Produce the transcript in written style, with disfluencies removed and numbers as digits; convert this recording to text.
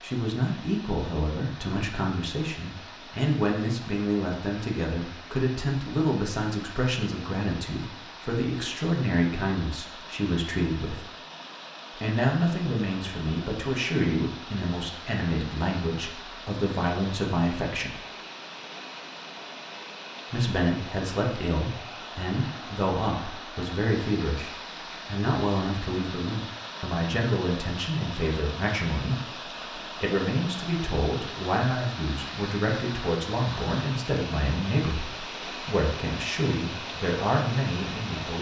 She was not equal, however, to much conversation, and when Miss Bingley left them together, could attempt little besides expressions of gratitude for the extraordinary kindness she was treated with. And now nothing remains for me but to assure you, in the most animated language, of the violence of my affection. Miss Bennet had slept ill, and, though up, was very feverish, and not well enough to leave her room. For my general intention in favor of matrimony, it remains to be told why my views were directed towards Longbourn instead of my own neighbourhood, where I can assure you there are many amiable